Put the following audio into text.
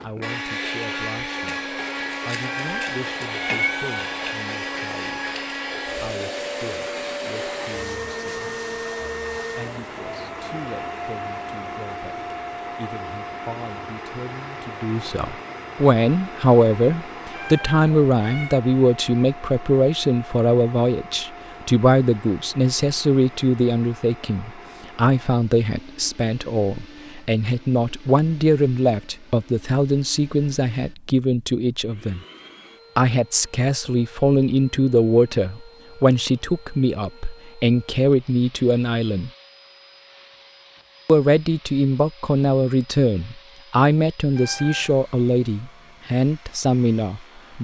I wanted to apply to. I did not listen to think me carried. I was filled with curiosity, and it was too late for me to go back, even had I determined to do so. When, however, the time arrived that we were to make preparation for our voyage, to buy the goods necessary to the undertaking, I found they had spent all, and had not 1 dirham left of the 1,000 sequins I had given to each of them. I had scarcely fallen into the water when she took me up and carried me to an island. We were ready to embark on our return. I met on the seashore a lady, handsome enough,